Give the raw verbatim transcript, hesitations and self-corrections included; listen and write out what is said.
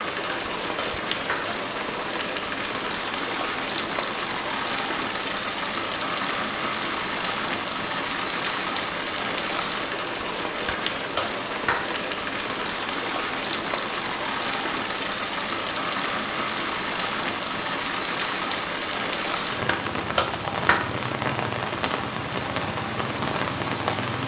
(no speech)